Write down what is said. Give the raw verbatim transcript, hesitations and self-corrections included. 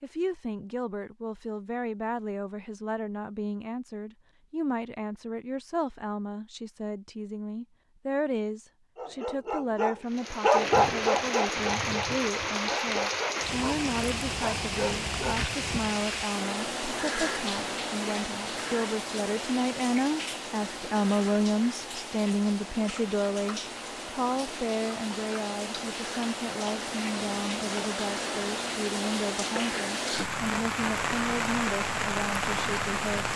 If you think Gilbert will feel very badly over his letter not being answered, you might answer it yourself, Alma, she said teasingly. There it is. She took the letter from the pocket of her little apron and threw it on the chair. Anna nodded decisively, flashed a smile at Alma, took up her cap, and went out. Gilbert's letter tonight, Anna? Asked Alma Williams, standing in the pantry doorway, tall, fair, and gray-eyed, with the sunset light coming down over the dark face through the window behind her, and making a pinwheel nimbus around her shapely head.